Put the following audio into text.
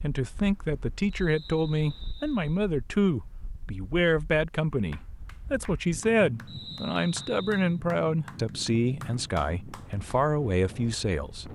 And to think that the teacher had told me, and my mother too, beware of bad company. That's what she said. But I'm stubborn and proud. Up sea and sky, and far away a few sails.